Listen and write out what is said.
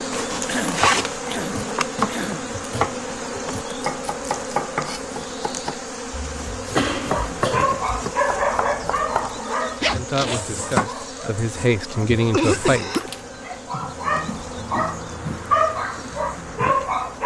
Out with disgust of his haste in getting into a fight.